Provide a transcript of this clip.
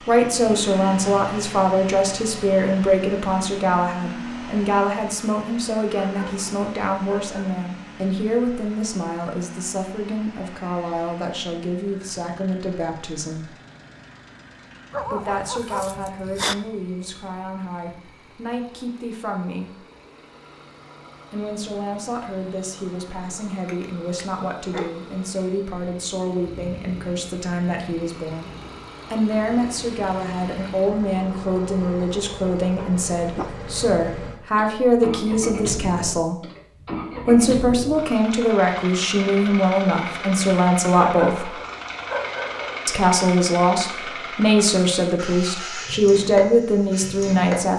Right so Sir Launcelot his father dressed his spear and brake it upon Sir Galahad, and Galahad smote him so again that he smote down horse and man. And here within this mile is the suffragan of Carlisle that shall give you the sacrament of baptism. With that Sir Galahad heard in the leaves cry on high, Knight, keep thee from me. And when Sir Launcelot heard this, he was passing heavy, and wist not what to do, and so departed sore weeping, and cursed the time that he was born. And there met Sir Galahad an old man clothed in religious clothing, and said, Sir, have here the keys of this castle. When Sir Percival came to the recluse, she knew him well enough, and Sir Launcelot both. His castle was lost. Nay, sir, said the priest, she was dead within these 3 nights after